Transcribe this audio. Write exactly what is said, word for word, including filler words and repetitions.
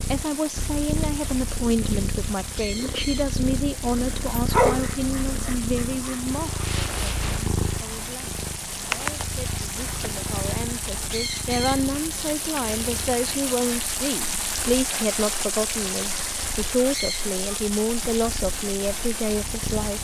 As I was saying, I have an appointment with my friend. She does me the honour to ask my opinion on some very remarkable wisdom of our ancestors. There are none so blind as those who won't see. At least he had not forgotten me. He thought of me, and he mourned the loss of me every day of his life.